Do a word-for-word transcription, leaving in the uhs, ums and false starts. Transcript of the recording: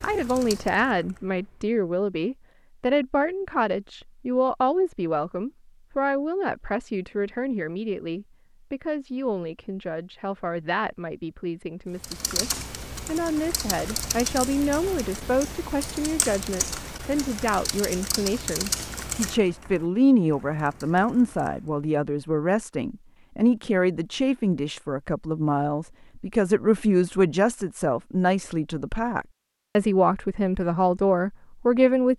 I have only to add, my dear Willoughby, that at Barton Cottage you will always be welcome, for I will not press you to return here immediately, because you only can judge how far that might be pleasing to Missus Smith, and on this head I shall be no more disposed to question your judgment than to doubt your inclinations. He chased Fidilini over half the mountainside while the others were resting, and he carried the chafing dish for a couple of miles because it refused to adjust itself nicely to the pack. As he walked with him to the hall door, were given with